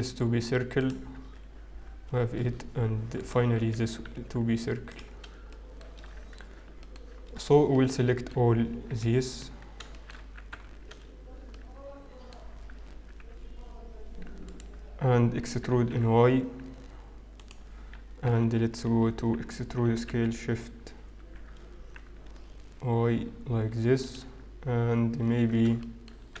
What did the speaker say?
this 2B circle, we have it, and finally this 2B circle. So we'll select all these. And extrude in Y, and let's go to extrude scale, shift Y like this, and maybe